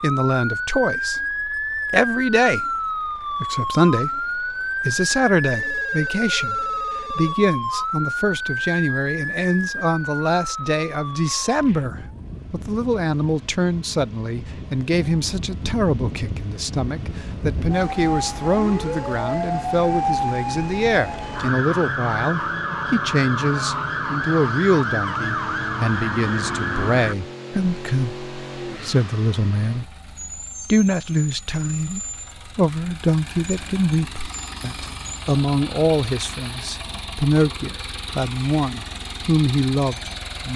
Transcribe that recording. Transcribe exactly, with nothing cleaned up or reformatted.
in the land of toys. Every day, except Sunday, is a Saturday. Vacation begins on the first of January and ends on the last day of December. But the little animal turned suddenly and gave him such a terrible kick in the stomach that Pinocchio was thrown to the ground and fell with his legs in the air. In a little while, he changes into a real donkey and begins to bray. "Come, come," said the little man. "Do not lose time over a donkey that can weep." But among all his friends, Pinocchio had one whom he loved